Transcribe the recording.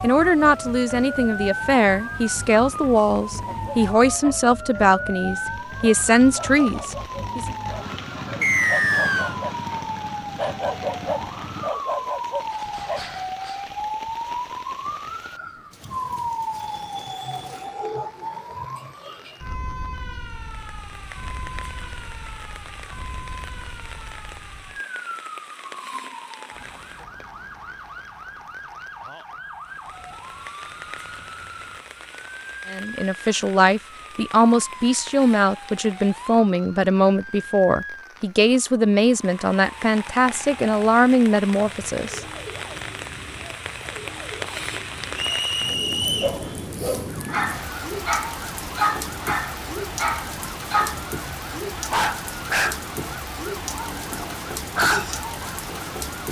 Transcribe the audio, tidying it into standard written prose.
In order not to lose anything of the affair, he scales the walls, he hoists himself to balconies, he ascends trees. And in official life, the almost bestial mouth which had been foaming but a moment before. He gazed with amazement on that fantastic and alarming metamorphosis.